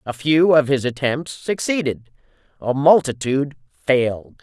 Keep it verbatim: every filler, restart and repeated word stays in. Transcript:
A few of his attempts succeeded. A multitude failed.